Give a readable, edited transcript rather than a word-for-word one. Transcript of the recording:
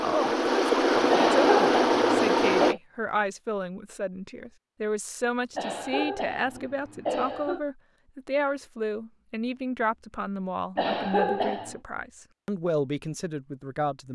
"Oh, said Katy, her eyes filling with sudden tears. There was so much to see, to ask about, to talk over, that the hours flew, and evening dropped upon them all like another great surprise. And well be considered with regard to the